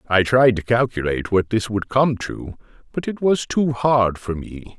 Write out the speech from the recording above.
I tried to calculate what this would come to, but it was too hard for me.